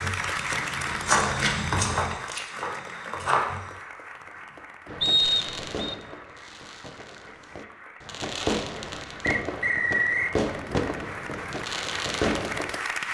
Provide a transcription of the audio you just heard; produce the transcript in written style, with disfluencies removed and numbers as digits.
(no speech)